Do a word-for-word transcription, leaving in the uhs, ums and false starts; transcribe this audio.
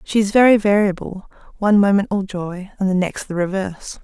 She's very variable, one moment all joy and the next the reverse.